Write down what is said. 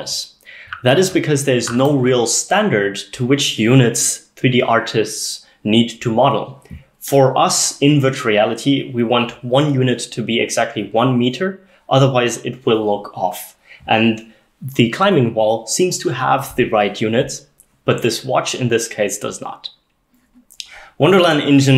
That is because there is no real standard to which units 3D artists need to model. For us, in virtual reality, we want one unit to be exactly 1 meter, otherwise it will look off. And the climbing wall seems to have the right units, but this watch in this case does not. Wonderland Engine